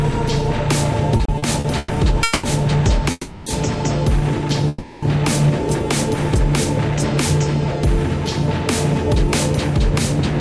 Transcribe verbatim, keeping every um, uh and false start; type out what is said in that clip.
(no speech)